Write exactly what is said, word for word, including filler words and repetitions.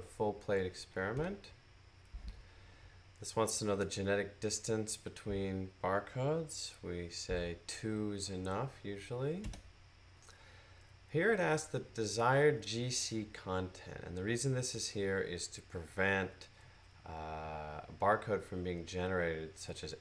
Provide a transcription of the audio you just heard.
full plate experiment. This wants to know the genetic distance between barcodes. We say two is enough usually. Here it asks the desired G C content, and the reason this is here is to prevent uh, a barcode from being generated such as